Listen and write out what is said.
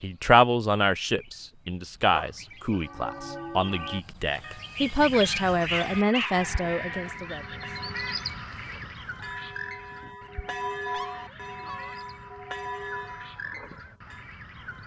He travels on our ships, in disguise, Coolie class, on the Geek deck. He published, however, a manifesto against the rebels.